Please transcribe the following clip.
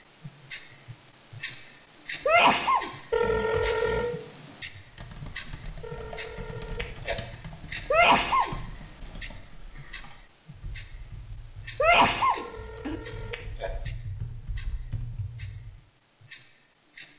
(no speech)